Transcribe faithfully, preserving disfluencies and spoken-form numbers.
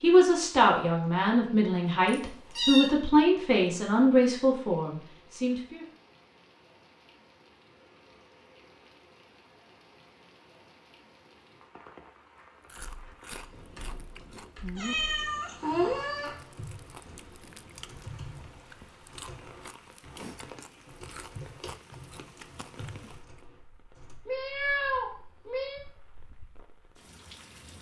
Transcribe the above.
He was a stout young man of middling height, who with a plain face and ungraceful form seemed fearful.